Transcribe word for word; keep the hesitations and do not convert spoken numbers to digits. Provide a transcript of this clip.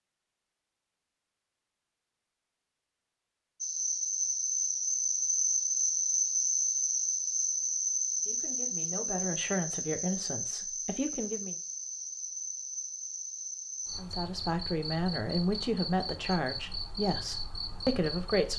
If you can give me no better assurance of your innocence, if you can give me unsatisfactory manner in which you have met the charge, yes, indicative of great